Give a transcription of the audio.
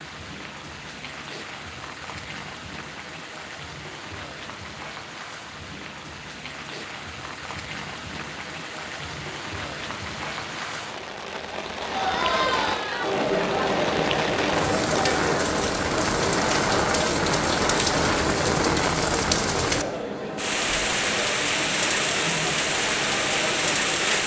(no speech)